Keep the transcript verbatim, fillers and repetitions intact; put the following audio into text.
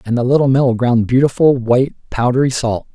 and the little mill ground beautiful white powdery salt.